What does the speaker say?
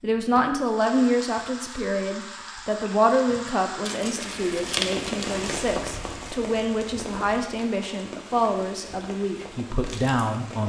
that it was not until 11 years after this period that the Waterloo Cup was instituted in 1836, to win which is the highest ambition of followers of the league. He put down on